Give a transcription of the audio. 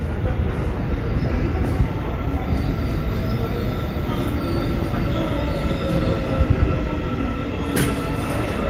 (no speech)